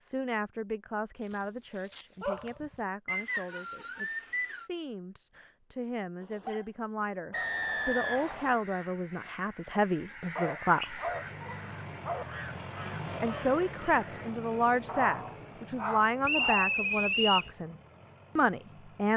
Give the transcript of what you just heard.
Soon after, Big Klaus came out of the church, and taking up the sack on his shoulders, it seemed to him as if it had become lighter, for the old cattle driver was not half as heavy as little Klaus. And so he crept into the large sack, which was lying on the back of one of the oxen. Money.